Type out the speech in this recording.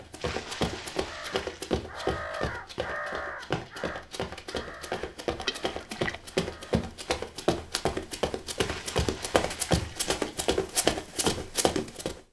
(no speech)